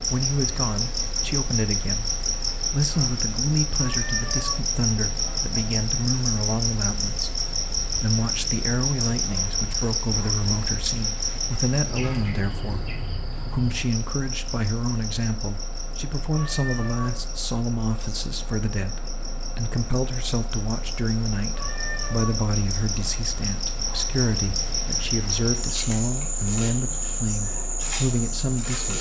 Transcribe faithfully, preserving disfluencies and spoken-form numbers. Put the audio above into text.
When he was gone, she opened it again, listened with a gloomy pleasure to the distant thunder that began to murmur along the mountains, and watched the arrowy lightnings which broke over the remoter scene. With Annette alone, therefore, whom she encouraged by her own example, she performed some of the last solemn offices for the dead, and compelled herself to watch during the night, by the body of her deceased aunt. Obscurity, that she observed a small and lambent flame, moving at some distance